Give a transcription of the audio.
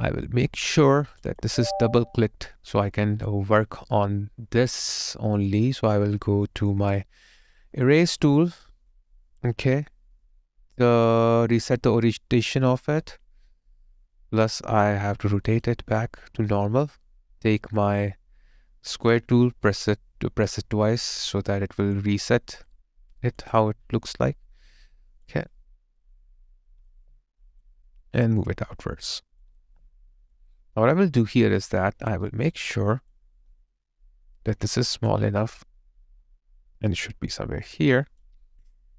I will make sure that this is double clicked so I can work on this only. So I will go to my erase tool. Okay. Reset the orientation of it. Plus I have to rotate it back to normal. Take my square tool, press it twice so that it will reset it how it looks like. Okay. And move it outwards. Now what I will do here is that I will make sure that this is small enough, and it should be somewhere here.